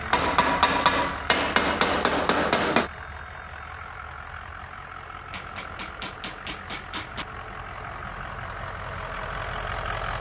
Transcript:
(no speech)